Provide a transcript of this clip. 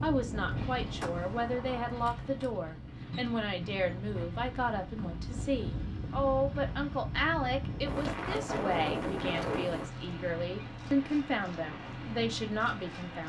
I was not quite sure whether they had locked the door, and when I dared move, I got up and went to see. "Oh, but Uncle Alec, it was this way," began Felix eagerly. "And confound them. They should not be confounded.